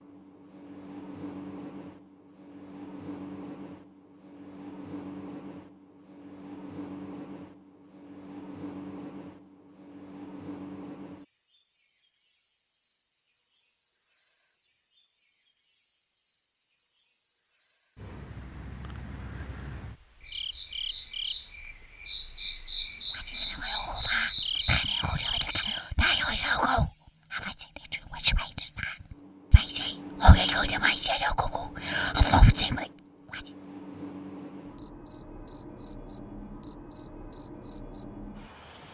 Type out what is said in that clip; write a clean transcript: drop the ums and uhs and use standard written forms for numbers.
(no speech)